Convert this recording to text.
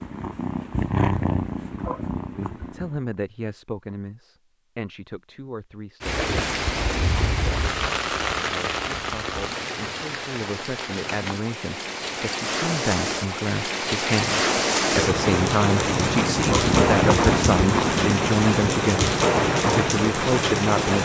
Tell him that he has spoken amiss." And she took 2 or 3 steps and so full of affectionate admiration that she turned back and grasped his hand. At the same time she seized that of her son and joined them together, as if the reproach had not been